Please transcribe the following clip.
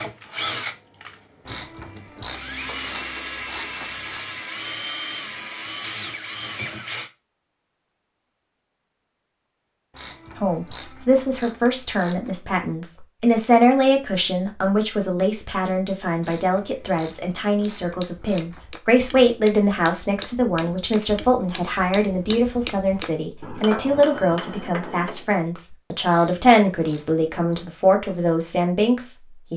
Home. So this was her first term at Miss Patton's. In the center lay a cushion, on which was a lace pattern defined by delicate threads and tiny circles of pins. Grace Waite lived in the house next to the one which Mr. Fulton had hired in the beautiful southern city, and the two little girls had become fast friends. "A child of 10 could easily come to the fort over those sandbanks," he